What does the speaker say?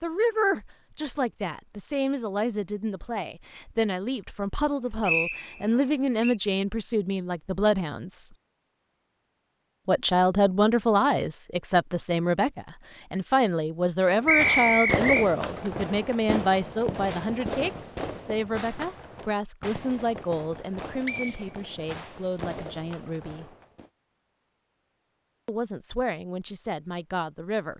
the river!" just like that, the same as Eliza did in the play. Then I leaped from puddle to puddle, and Living and Emma Jane pursued me like the bloodhounds. What child had wonderful eyes, except the same Rebecca? And finally, was there ever a child in the world who could make a man buy soap by the 100 cakes, save Rebecca? Grass glistened like gold, and the crimson paper shade glowed like a giant ruby. Wasn't swearing when she said, "My God, the river."